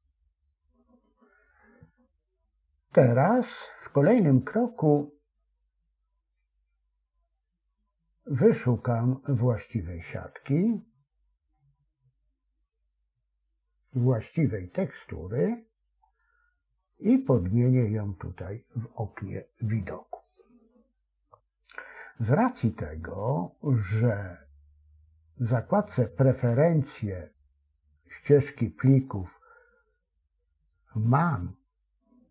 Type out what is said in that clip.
Teraz w kolejnym kroku wyszukam właściwej siatki, właściwej tekstury i podmienię ją tutaj w oknie widoku. Z racji tego, że w zakładce Preferencje ścieżki plików mam